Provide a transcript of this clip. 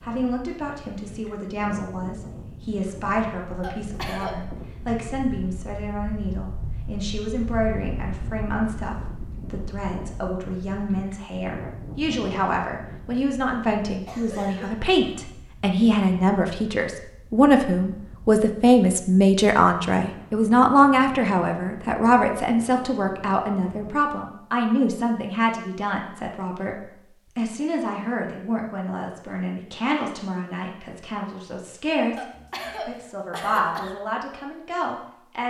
Having looked about him to see where the damsel was, he espied her above a piece of water, like sunbeams threaded on a needle, and she was embroidering at a frame on stuff, the threads of which were young men's hair. Usually, however, when he was not inventing, he was learning how to paint, and he had a number of teachers, one of whom was the famous Major Andre. It was not long after, however, that Robert set himself to work out another problem. I knew something had to be done, said Robert. As soon as I heard they weren't going to let us burn any candles tomorrow night because candles are so scarce, Quicksilver Bob was allowed to come and go